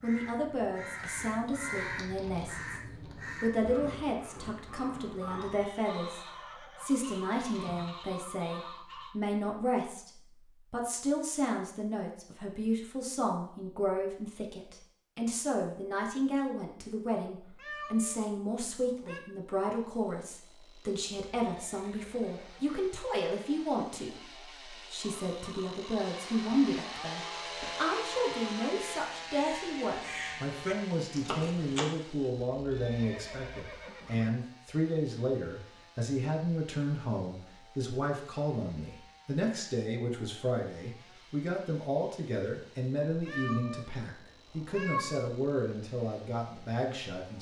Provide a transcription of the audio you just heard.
when the other birds are sound asleep in their nests, with their little heads tucked comfortably under their feathers, Sister Nightingale, they say, may not rest, but still sounds the notes of her beautiful song in grove and thicket. And so the nightingale went to the wedding and sang more sweetly in the bridal chorus than she had ever sung before. "You can toil if you want to," she said to the other birds who wondered at her, "but I shall do no such dirty work." My friend was detained in Liverpool longer than he expected, and 3 days later, as he hadn't returned home, his wife called on me. The next day, which was Friday, we got them all together and met in the evening to pack. He couldn't have said a word until I got the bag shut and